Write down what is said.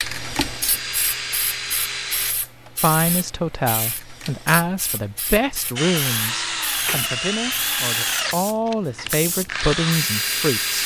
Finest hotel, and asked for the best rooms, and for dinner ordered all his favourite puddings and fruits.